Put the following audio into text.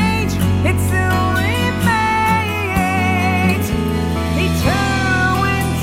(no speech)